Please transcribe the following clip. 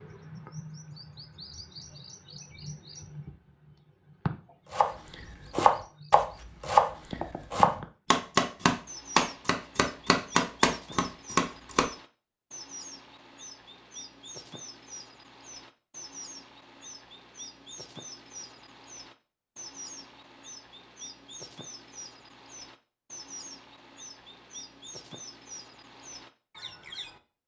(no speech)